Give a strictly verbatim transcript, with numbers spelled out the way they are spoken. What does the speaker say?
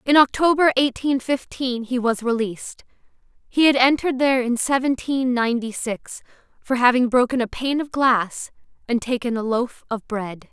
In October eighteen fifteen he was released. He had entered there in seventeen ninety-six for having broken a pane of glass and taken a loaf of bread.